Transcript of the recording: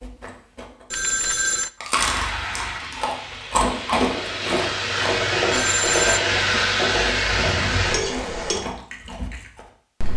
(no speech)